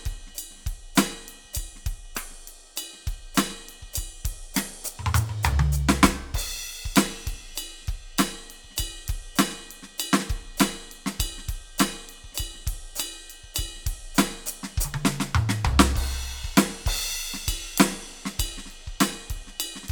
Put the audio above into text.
(no speech)